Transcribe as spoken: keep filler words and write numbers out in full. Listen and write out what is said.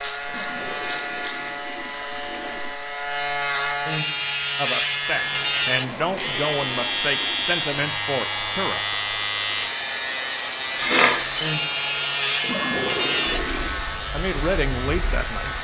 Of a stack, and don't go and mistake sentiments for syrup. I made Redding late that night.